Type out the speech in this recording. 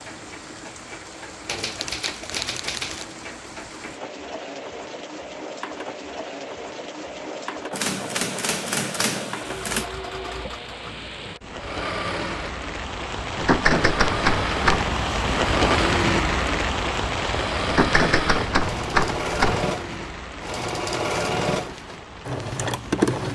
(no speech)